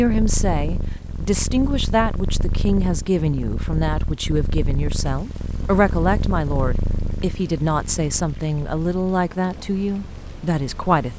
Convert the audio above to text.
hear him say, "Distinguish that which the king has given you from that which you have given yourself"? Recollect, my lord, if he did not say something a little like that to you. That is quite a